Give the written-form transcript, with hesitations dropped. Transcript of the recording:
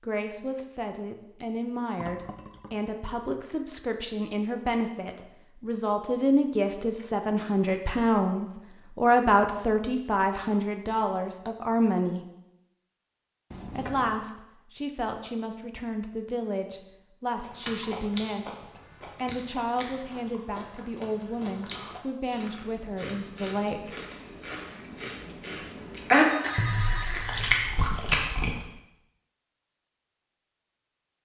Grace was feted and admired, and a public subscription in her benefit resulted in a gift of £700, or about $3,500 of our money. At last, she felt she must return to the village, lest she should be missed, and the child was handed back to the old woman, who vanished with her into the lake.